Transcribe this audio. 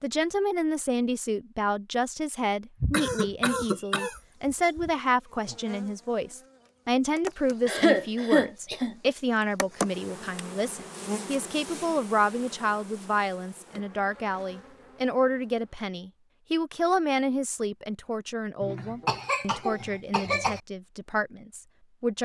The gentleman in the sandy suit bowed just his head, neatly and easily, and said with a half-question in his voice, "I intend to prove this in a few words, if the Honorable Committee will kindly listen. He is capable of robbing a child with violence in a dark alley in order to get a penny. He will kill a man in his sleep and torture an old woman tortured in the detective departments, which